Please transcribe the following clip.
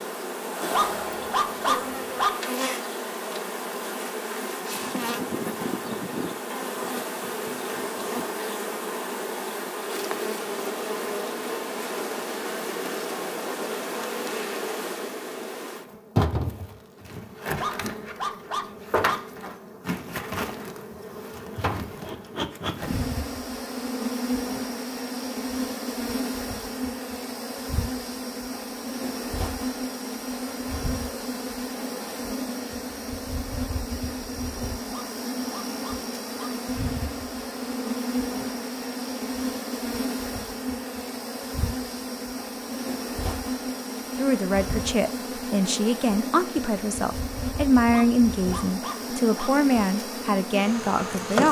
The red kerchief, and she again occupied herself, admiring and gazing, till the poor man had again got a goodly off.